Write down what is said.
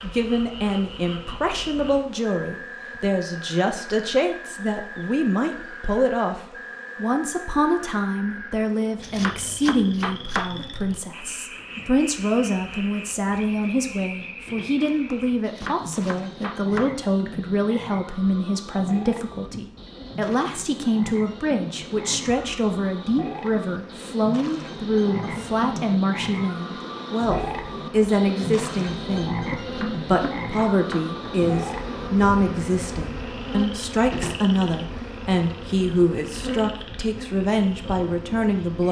Given an impressionable jury, there's just a chance that we might pull it off. Once upon a time, there lived an exceedingly proud princess. The prince rose up and went sadly on his way, for he didn't believe it possible that the little toad could really help him in his present difficulty. At last he came to a bridge which stretched over a deep river flowing through flat and marshy land. Wealth is an existing thing, but poverty is non-existent. And strikes another, and he who is struck takes revenge by returning the blow.